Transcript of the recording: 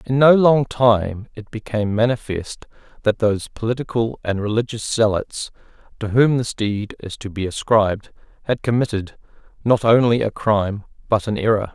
In no long time it became manifest that those political and religious zealots to whom this deed is to be ascribed had committed not only a crime but an error.